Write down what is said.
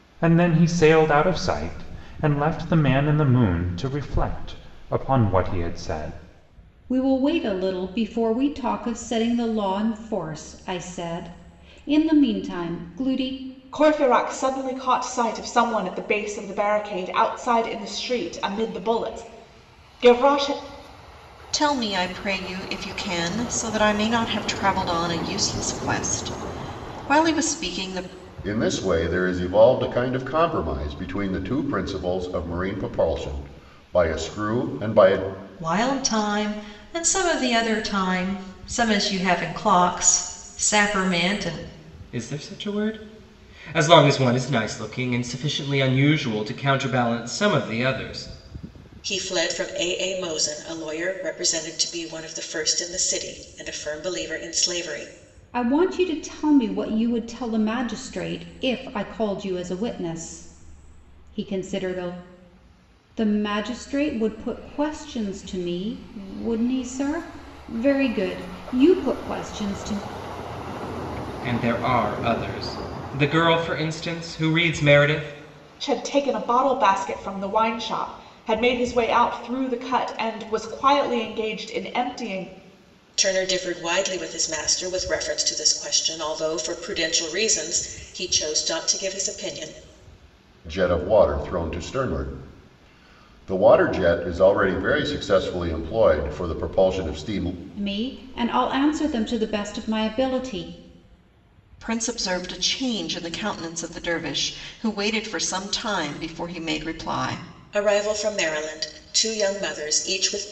And then he sailed out of sight, and left the Man in the Moon to reflect upon what he had said. "We will wait a little before we talk of setting the law in force," I said. "In the meantime, Gloody—" Courfeyrac suddenly caught sight of someone at the base of the barricade, outside in the street, amid the bullets. Gavroche had... "Tell me, I pray you, if you can, so that I may not have travelled on a useless quest." While he was speaking, In this way, there is evolved a kind of compromise between the two principles of marine propulsion, by a screw and by a... Wild thyme, and some of the other thyme, some as you have in clocks, sappermint and... Is there such a word? As long as one is nice-looking and sufficiently unusual to counterbalance some of the others. He fled from A. Mosen, a lawyer represented to be one of the first in the city, and a firm believer in slavery. I want you to tell me what you would tell the magistrate if I called you as a witness. He considered The magistrate would put questions to me, wouldn't he, sir? Very good. You put questions to me. And there are others. The girl, for instance, who reads Meredith. Had taken a bottle basket from the wine shop, had made his way out through the cut, and was quietly engaged in emptying... Turner differed widely with his master with reference to this question, although, for prudential reasons, he chose not to give his opinion. Jet of water thrown to sternward. The water jet is already very successfully employed for the propulsion of steam. Me, and I'll answer them to the best of my ability. Prince observed a change in the countenance of the dervish, who waited for some time before he made reply. Arrival from Maryland. 2 young mothers, each with